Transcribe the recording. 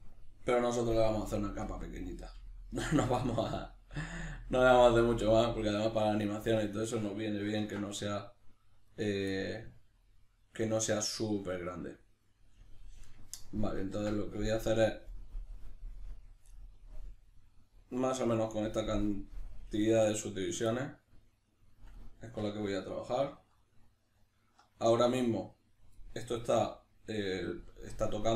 Pero nosotros le vamos a hacer una capa pequeñita. No le vamos a hacer mucho más, porque además para la animación y todo eso nos viene bien que no sea súper grande. Vale, entonces lo que voy a hacer es más o menos con esta cantidad de subdivisiones es con la que voy a trabajar. Ahora mismo esto está tocando